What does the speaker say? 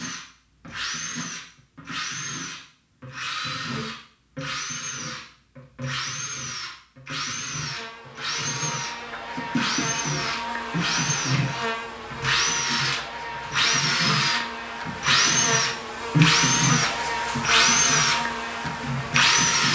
(no speech)